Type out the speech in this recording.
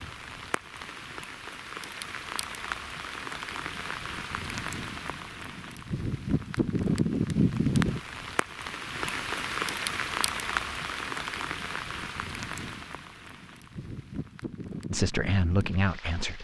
Sister Anne, looking out, answered,